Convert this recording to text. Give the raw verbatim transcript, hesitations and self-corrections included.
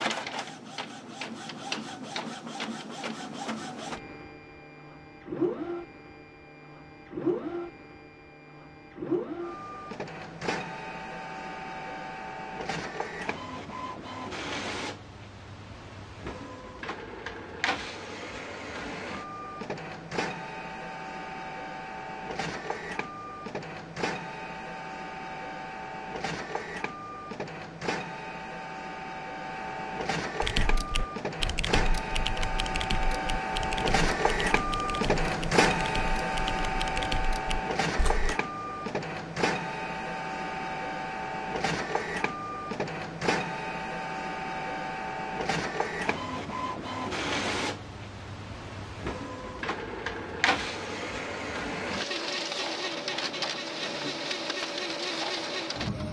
(no speech)